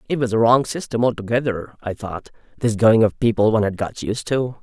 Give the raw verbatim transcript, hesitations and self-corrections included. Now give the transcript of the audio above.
It was a wrong system altogether, I thought. This going of people one had got used to.